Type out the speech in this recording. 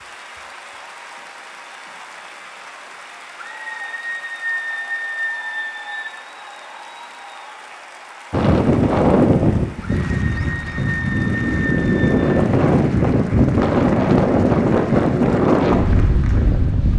(no speech)